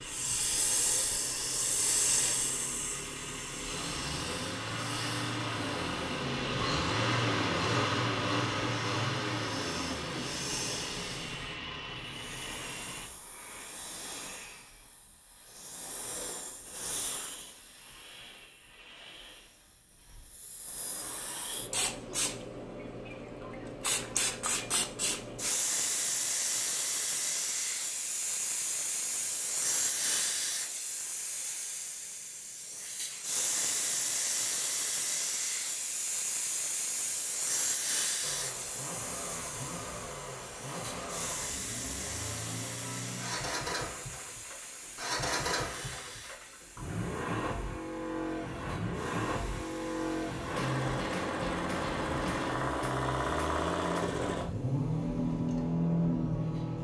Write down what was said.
(no speech)